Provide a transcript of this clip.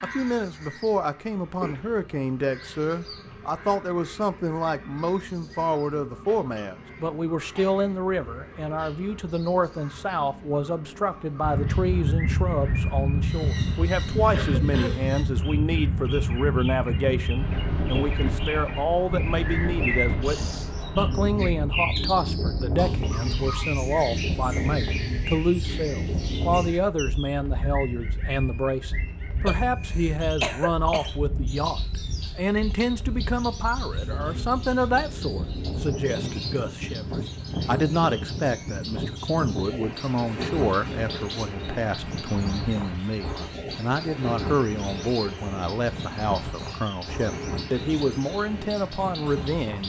A few minutes before I came upon the hurricane deck, sir, I thought there was something like motion forward of the foremast." But we were still in the river, and our view to the north and south was obstructed by the trees and shrubs on the shore. "We have twice as many hands as we need for this river navigation, and we can spare all that may be needed as Buck Lingley and Hop Tossford, the deck hands, were sent aloft by the mate, to loose sails, while the others manned the halyards and the bracing. "Perhaps he has run off with the yacht, and intends to become a pirate, or something of that sort," suggested Gus Shepard. I did not expect that Mr. Cornwood would come on shore after what had passed between him and me, and I did not hurry on board when I left the house of Colonel Shepard. That he was more intent upon revenge